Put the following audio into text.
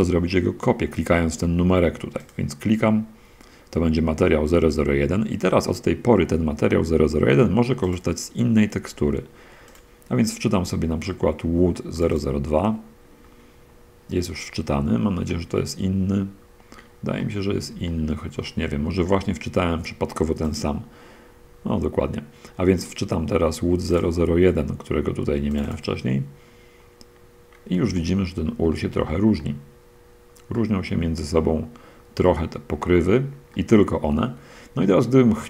zrobić jego kopię, klikając ten numerek tutaj. Więc klikam, to będzie materiał 001 i teraz od tej pory ten materiał 001 może korzystać z innej tekstury. A więc wczytam sobie na przykład Wood 002. Jest już wczytany, mam nadzieję, że to jest inny. Wydaje mi się, że jest inny, chociaż nie wiem, może właśnie wczytałem przypadkowo ten sam. No dokładnie. A więc wczytam teraz Wood 001, którego tutaj nie miałem wcześniej. I już widzimy, że ten ul się trochę różni. Różnią się między sobą trochę te pokrywy i tylko one. No i teraz gdybym